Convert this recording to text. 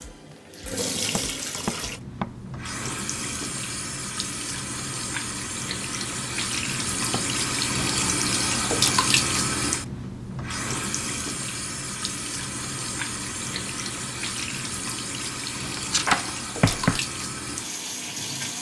(no speech)